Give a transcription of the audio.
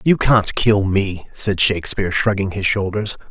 "You can't kill me," said Shakespeare, shrugging his shoulders.